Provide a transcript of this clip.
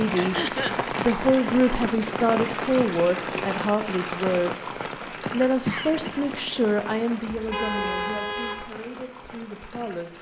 the whole group having started forward at Hartley's words. "Let us first make sure I am the yellow domino who has been paraded through the parlors